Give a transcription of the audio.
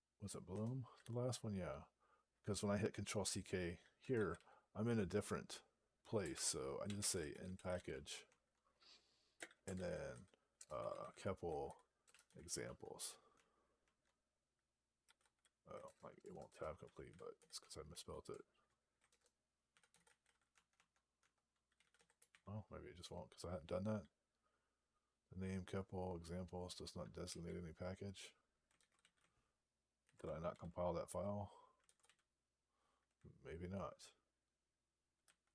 was it Bloom? The last one, yeah. Because when I hit Control-CK here, I'm in a different place. So I need to say in package. And then couple examples. Like it won't tab complete, but it's because I misspelled it. Oh, maybe it just won't because I hadn't done that. The name couple examples does not designate any package. Did I not compile that file? Maybe not.